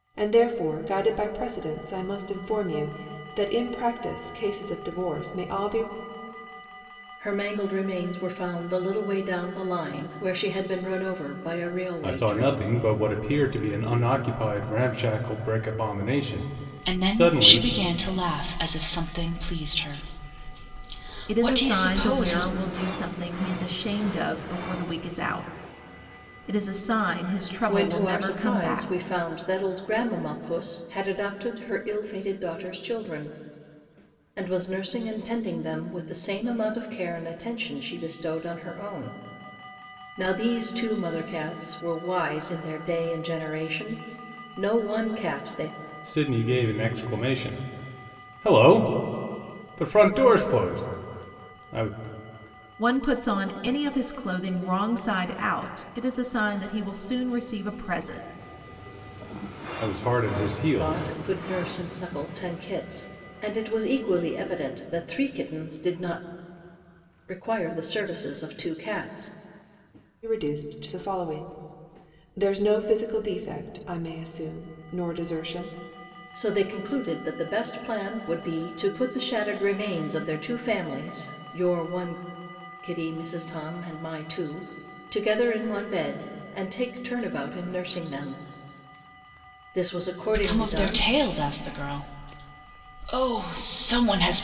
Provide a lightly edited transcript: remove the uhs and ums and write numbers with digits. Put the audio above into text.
And therefore, guided by precedents, I must inform you that in practice cases of divorce may all be... Her mangled remains were found a little way down the line, where she had been run over by a railway train. I saw nothing but what appeared to be an unoccupied, ramshackle brick abomination. And then suddenly, she began to laugh as if something pleased her. It is a sign that Will will do something he is ashamed of before the week is out. It is a sign his trouble will never come back. We found that old Grandmama Puss had adopted her ill-fated daughter's children, and was nursing and tending them with the same amount of care and attention she bestowed on her own. Now these two mother cats were wise in their day and generation. No one cat they... Sidney gave an exclamation. Hello! The front door's closed. One puts on any of his clothing wrong side out. It is a sign that he will soon receive a present. I was hard at his heels. Spot could nurse and suckle 10 kits, and it was equally evident that 3 kittens did not require the services of 2 cats. Reduced to the following. There's no physical defect, I may assume, nor desertion. So they concluded that the best plan would be to put the shattered remains of their 2 families, your 1 kitty, Mrs. Tom, and my 2, together in 1 bed, and take turnabout in nursing them. This was accordingly done. Come off their tails, asked the girl. Oh, someone has